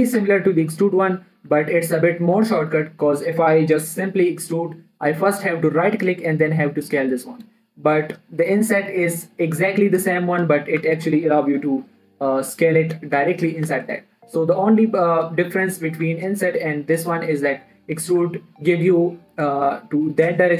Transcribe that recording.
similar to the extrude one, but it's a bit more shortcut, because if I just simply extrude, I first have to right click and then have to scale this one. But the inset is exactly the same one, but it actually allows you to scale it directly inside that. So the only difference between inset and this one is that extrude give you to that direction